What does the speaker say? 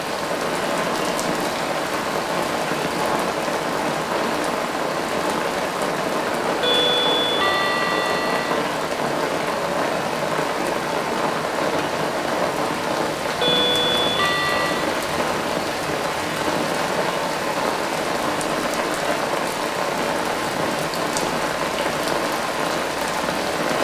(no speech)